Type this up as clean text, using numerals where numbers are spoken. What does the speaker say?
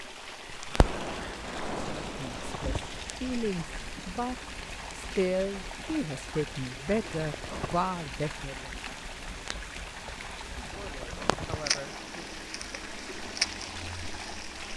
feeling, but still he has taken better, far better. However,